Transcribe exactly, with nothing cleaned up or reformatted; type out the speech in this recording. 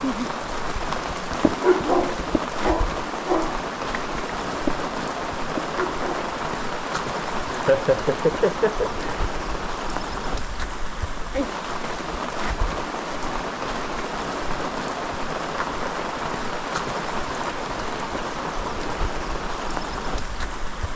(no speech)